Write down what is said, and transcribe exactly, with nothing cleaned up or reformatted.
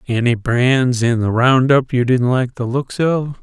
Any brands in the roundup you didn't like the looks of?